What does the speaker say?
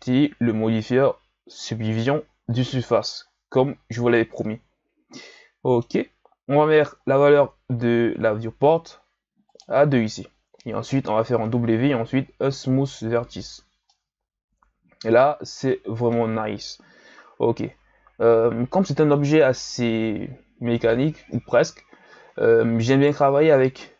c'est le modifier subdivision du surface, comme je vous l'avais promis. Ok, on va mettre la valeur de la viewport à 2 ici. Et ensuite, on va faire un W et ensuite un smooth vertex. Et là, c'est vraiment nice. Ok, comme c'est un objet assez mécanique, ou presque, j'aime bien travailler avec